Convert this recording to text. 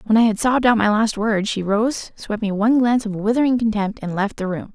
When I had sobbed out my last word, she rose, swept me one glance of withering contempt, and left the room.